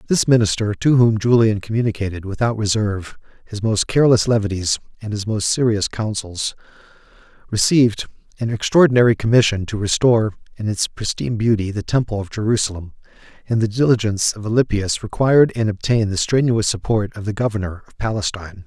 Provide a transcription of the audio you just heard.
This minister, to whom Julian communicated without reserve his most careless levities and his most serious counsels, received an extraordinary commission to restore in its pristine beauty the temple of Jerusalem, and the diligence of Alypius required and obtained the strenuous support of the governor of Palestine.